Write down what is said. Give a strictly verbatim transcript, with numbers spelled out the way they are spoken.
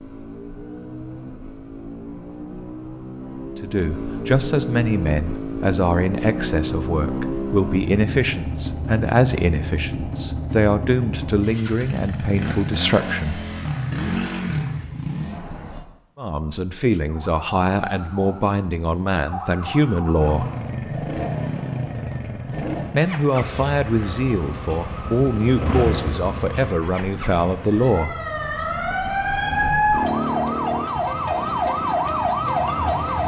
to do just as many men as are in excess of work will be inefficients, and as inefficients they are doomed to lingering and painful destruction. Demands and feelings are higher and more binding on man than human law. Men who are fired with zeal for all new causes are forever running foul of the law.